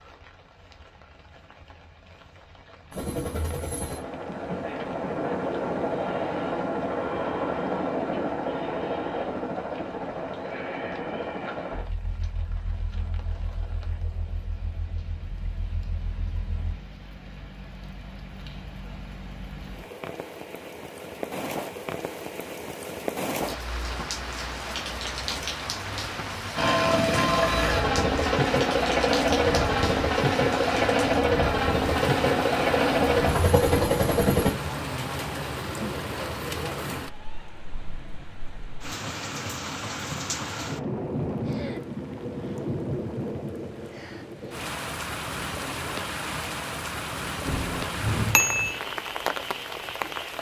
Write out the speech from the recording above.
(no speech)